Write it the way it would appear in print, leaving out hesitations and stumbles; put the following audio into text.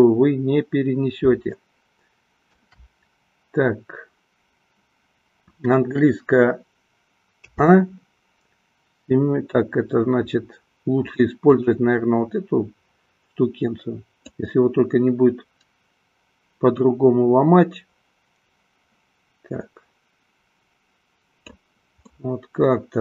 вы не перенесете. Так, английское А. Так, это значит, лучше использовать, наверное, вот эту штукенцию. Если его только не будет по-другому ломать. Так. Вот как-то.